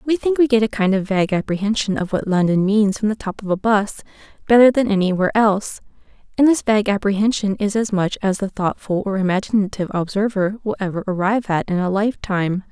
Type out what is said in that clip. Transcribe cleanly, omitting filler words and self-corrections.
We think we get a kind of vague apprehension of what London means from the top of a bus better than anywhere else, and this vague apprehension is as much as the thoughtful or imaginative observer will ever arrive at in a lifetime.